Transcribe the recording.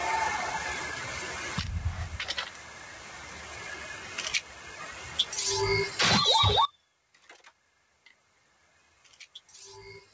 (no speech)